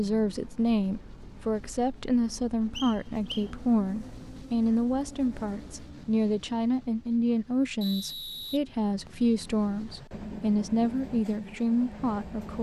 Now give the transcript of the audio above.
deserves its name, for except in the southern part at Cape Horn, and in the western parts, near the China and Indian Oceans, it has few storms, and is never either extremely hot or cold.